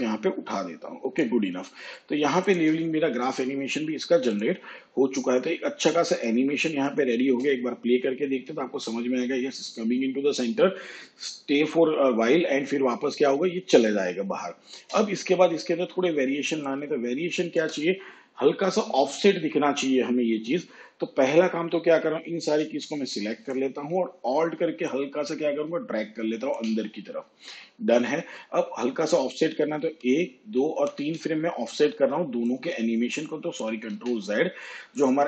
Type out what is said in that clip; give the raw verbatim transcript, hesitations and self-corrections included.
यहाँ पे उठा देता हूँ। Okay, good enough. तो यहाँ पे लेवलिंग मेरा ग्राफ एनिमेशन भी इसका जनरेट हो चुका है। तो एक अच्छा खासा एनिमेशन यहाँ पे रेडी हो गया। एक बार प्ले करके देखते तो आपको समझ में आएगा। Yes, coming into the centre, stay for while and फिर वापस क्या होगा, ये चले जाएगा बाहर। अब इसके बाद इसके अंदर थोड़े वेरिएशन लाने। तो वेरिएशन क्या चाहिए, हल्का सा ऑफसेट दिखना चाहिए हमें ये चीज। तो पहला काम तो क्या कर रहा हूँ, इन सारी चीज को मैं सिलेक्ट कर लेता हूँ और ऑल्ट करके हल्का सा क्या करूंगा, ड्रैग कर लेता हूँ अंदर की तरफ। डन है। अब हल्का सा ऑफसेट करना है, तो एक, दो और तीन फ्रेम में ऑफसेट कर रहा हूँ दोनों के एनिमेशन को। तो सॉरी, कंट्रोल जेड, जो हमारा